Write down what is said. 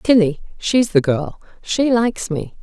Tilly, she's the girl. She likes me.